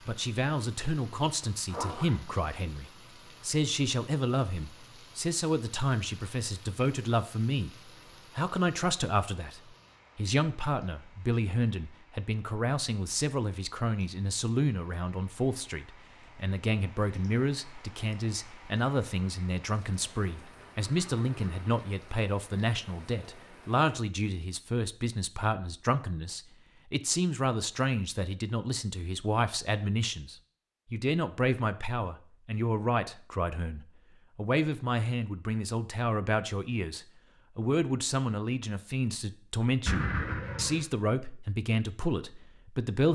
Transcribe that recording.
"But she vows eternal constancy to him," cried Henry. "Says she shall ever love him. Says so at the time she professes devoted love for me. How can I trust her after that?" His young partner, Billy Herndon, had been carousing with several of his cronies in a saloon around on 4th Street, and the gang had broken mirrors, decanters, and other things in their drunken spree. As Mr. Lincoln had not yet paid off the national debt, largely due to his first business partner's drunkenness, it seems rather strange that he did not listen to his wife's admonitions. "You dare not brave my power, and you are right," cried Hearn. "A wave of my hand would bring this old tower about your ears. A word would summon a legion of fiends to torment you." He seized the rope and began to pull it, but the bell